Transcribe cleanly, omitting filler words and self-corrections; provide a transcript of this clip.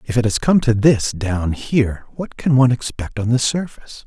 If it has come to this down here, what can one expect on the surface?